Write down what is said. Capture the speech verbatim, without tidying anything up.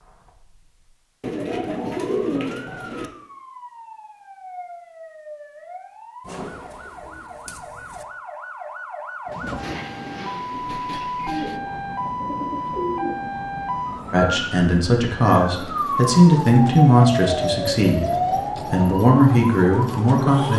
Wretch, and in such a cause, had seemed a thing too monstrous to succeed, and the warmer he grew, the more confident